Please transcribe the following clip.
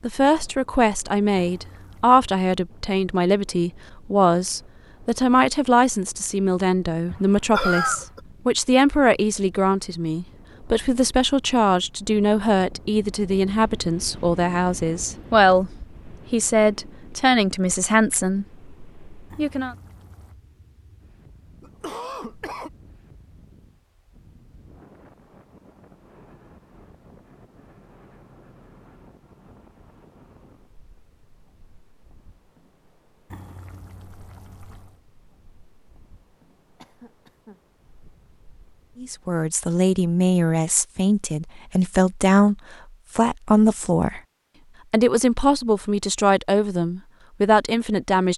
The first request I made, after I had obtained my liberty, was that I might have license to see Mildendo, the metropolis, which the Emperor easily granted me, but with the special charge to do no hurt either to the inhabitants or their houses. Well, he said, turning to Mrs. Hanson, you cannot. These words the Lady Mayoress fainted and fell down flat on the floor. And it was impossible for me to stride over them without infinite damage